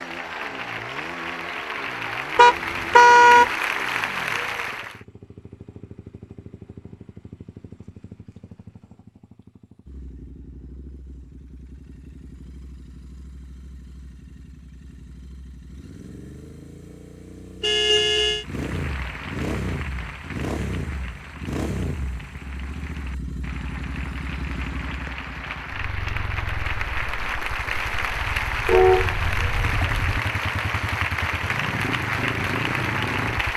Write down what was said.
(no speech)